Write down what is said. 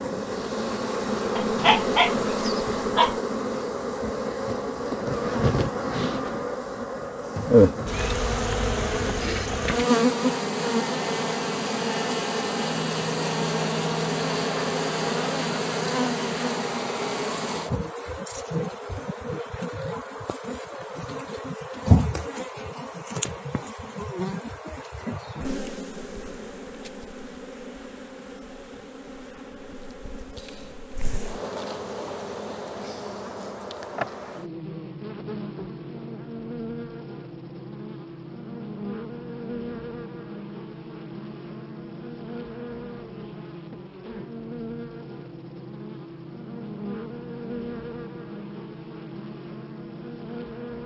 (no speech)